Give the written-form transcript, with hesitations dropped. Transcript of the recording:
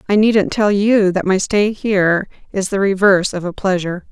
I needn't tell you that my stay here is the reverse of a pleasure.